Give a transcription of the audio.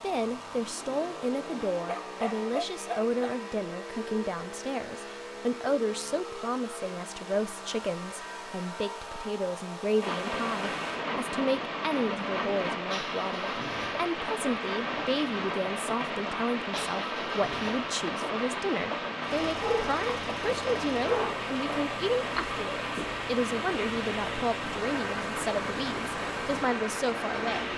Then there stole in at the door a delicious odor of dinner cooking downstairs, an odor so promising as to roast chickens and baked potatoes and gravy and pie, as to make any little boy's mouth water. And presently Davy began softly telling himself what he would choose for his dinner. They make the pie first, you know, and we can eat it afterwards. It is a wonder he did not pull up the geraniums instead of the weeds. His mind was so far away.